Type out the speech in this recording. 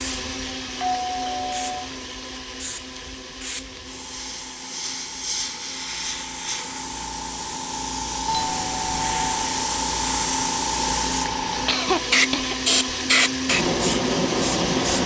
(no speech)